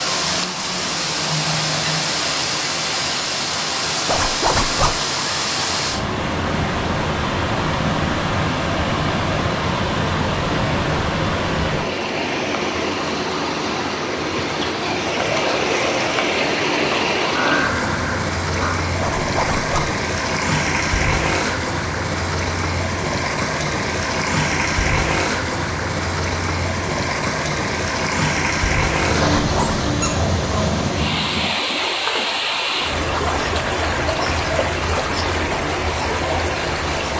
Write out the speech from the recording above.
(no speech)